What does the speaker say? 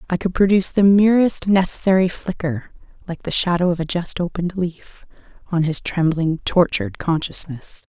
I could produce the merest necessary flicker, like the shadow of a just-opened leaf, on his trembling, tortured consciousness.